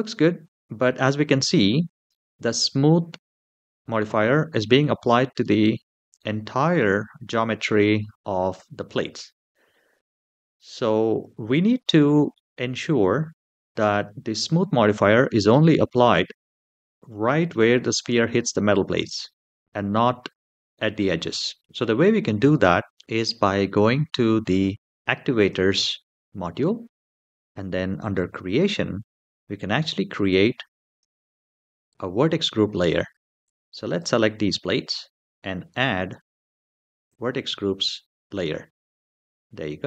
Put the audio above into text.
looks good, but as we can see, the smooth modifier is being applied to the entire geometry of the plates. So we need to ensure that the smooth modifier is only applied right where the sphere hits the metal plates and not at the edges. So the way we can do that is by going to the activators module, and then under creation, we can actually create a vertex group layer. So let's select these plates and add vertex groups layer. There you go.